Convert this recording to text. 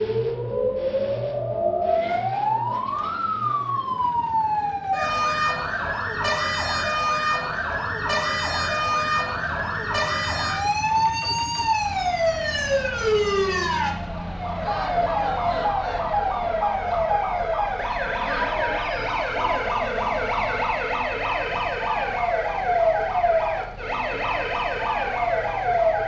(no speech)